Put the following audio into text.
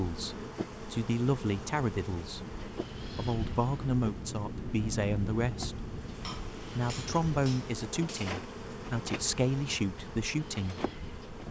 to the lovely taradiddles of old Wagner, Mozart, Bizet, and the rest. Now the trombone is a tooting, out its scaly shoot the shooting.